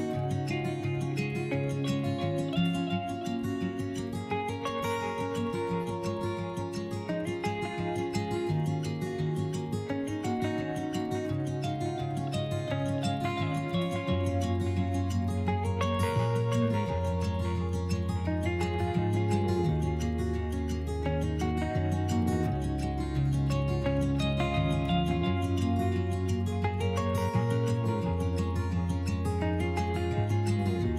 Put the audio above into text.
(no speech)